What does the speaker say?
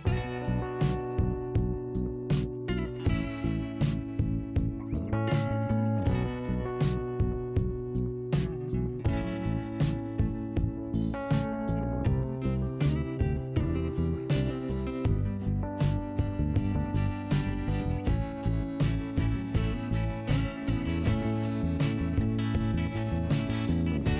(no speech)